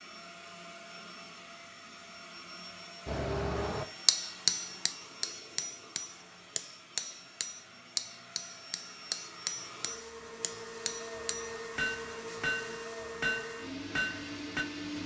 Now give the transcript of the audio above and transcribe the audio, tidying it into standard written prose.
(no speech)